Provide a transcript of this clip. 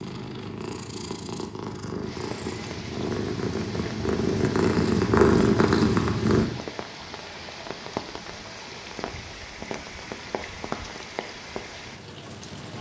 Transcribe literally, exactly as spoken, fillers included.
(no speech)